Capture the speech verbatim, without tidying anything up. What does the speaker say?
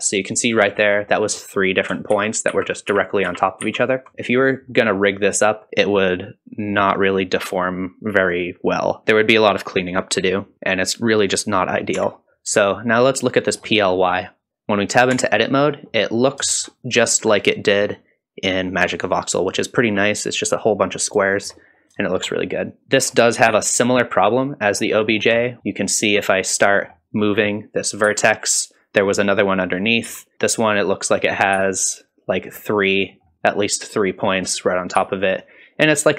So you can see right there, that was three different points that were just directly on top of each other. If you were going to rig this up, it would not really deform very well. There would be a lot of cleaning up to do, and it's really just not ideal. So now let's look at this P L Y. When we tab into edit mode, it looks just like it did in Magic of Voxel, which is pretty nice. It's just a whole bunch of squares, and it looks really good. This does have a similar problem as the O B J. You can see if I start moving this vertex, there was another one underneath. This one, it looks like it has like three, at least three points right on top of it. And it's like